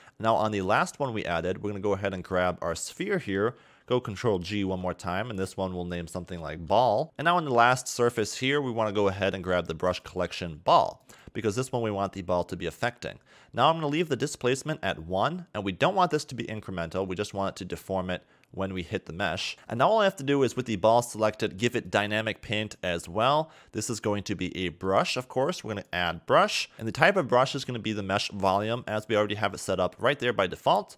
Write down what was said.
Now on the last one we added, we're going to go ahead and grab our sphere here, go Control G one more time, and this one we'll name something like ball. And now on the last surface here, we want to go ahead and grab the brush collection ball, because this one we want the ball to be affecting. Now I'm going to leave the displacement at 1, and we don't want this to be incremental, we just want it to deform it when we hit the mesh. And now all I have to do is, with the ball selected, give it dynamic paint as well. This is going to be a brush, of course. We're going to add brush, and the type of brush is going to be the mesh volume, as we already have it set up right there by default.